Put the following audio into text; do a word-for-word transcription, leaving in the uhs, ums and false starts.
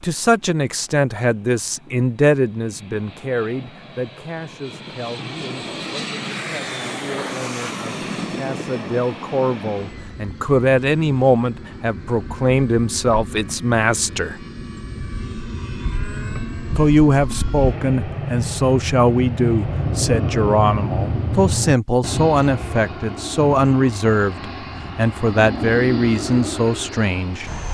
To such an extent had this indebtedness been carried that Cassius Calhoun was the seven-year owner of Casa del Corvo and could at any moment have proclaimed himself its master. "For you have spoken, and so shall we do," said Geronimo. So simple, so unaffected, so unreserved, and for that very reason so strange.